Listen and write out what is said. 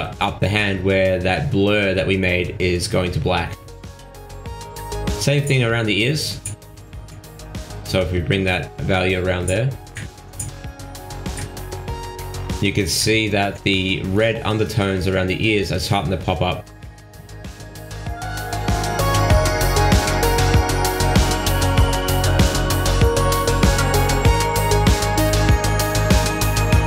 up the hand where that blur that we made is going to black. Same thing around the ears. So if we bring that value around there, you can see that the red undertones around the ears are starting to pop up.